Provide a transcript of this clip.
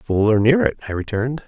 "Full or near it," I returned.